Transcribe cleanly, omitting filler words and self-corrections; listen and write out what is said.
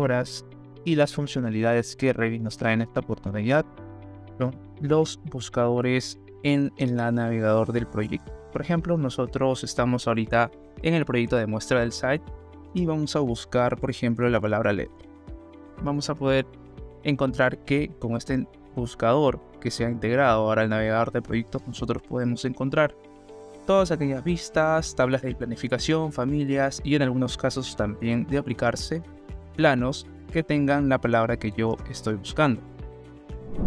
mejoras y las funcionalidades que Revit nos trae en esta oportunidad son los buscadores en el navegador del proyecto. Por ejemplo, nosotros estamos ahorita en el proyecto de muestra del site y vamos a buscar, por ejemplo, la palabra LED. Vamos a poder encontrar que con este buscador que se ha integrado ahora al navegador de proyectos, nosotros podemos encontrar todas aquellas vistas, tablas de planificación, familias y en algunos casos también de aplicarse planos que tengan la palabra que yo estoy buscando.